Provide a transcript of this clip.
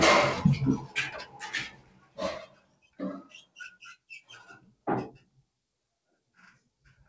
(no speech)